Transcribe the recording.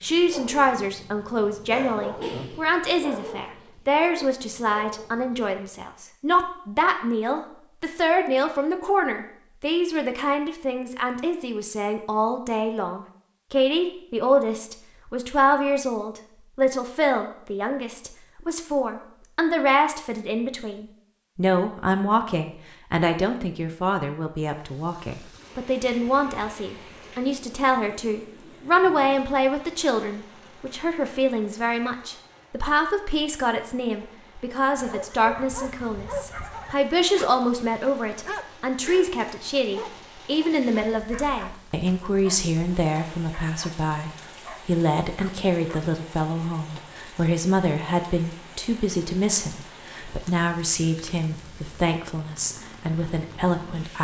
Shoes and trousers, and clothes generally, were Aunt Izzie's affair. Theirs was to slide and enjoy themselves. Not that Neal! The third Neal from the corner! These were the kind of things Aunt Izzie was saying all day long. Katy, the oldest, was 12 years old. Little Phil, the youngest, was 4, and the rest fitted in between. "No, I'm walking, and I don't think your father will be up to walking." But they didn't want Elsie, and used to tell her to run away and play with the children, which hurt her feelings very much. The path of peace got its name because of its darkness and coolness. High bushes almost met over it, and trees kept it shady, even in the middle of the day. Inquiries here and there from a passer-by, he led and carried the little fellow home, where his mother had been too busy to miss him, but now received him with thankfulness and with an eloquent